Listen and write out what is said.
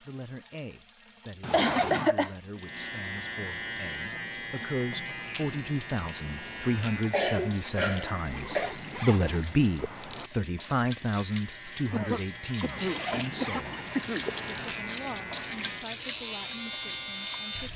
The letter A, that is, the single letter which stands for A, occurs 42,377 times. The letter B, 35,218, and so on. To put them long, undeciphered the Latin inscriptions and